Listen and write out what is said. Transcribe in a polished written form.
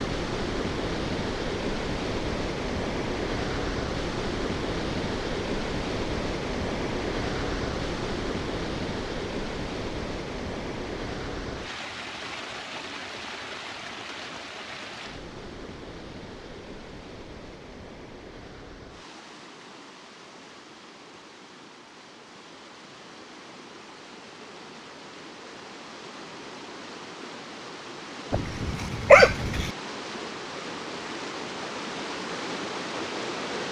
(no speech)